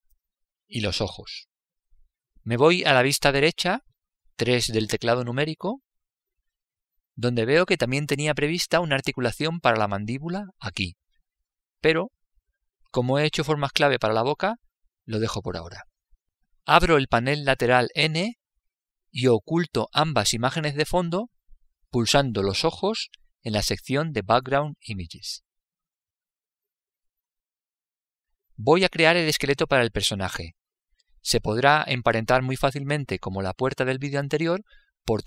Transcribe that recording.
y los ojos. Me voy a la vista derecha, 3 del teclado numérico, donde veo que también tenía prevista una articulación para la mandíbula aquí. Pero, como he hecho formas clave para la boca, lo dejo por ahora. Abro el panel lateral N y oculto ambas imágenes de fondo pulsando los ojos en la sección de Background Images. Voy a crear el esqueleto para el personaje. Se podrá emparentar muy fácilmente como la puerta del vídeo anterior por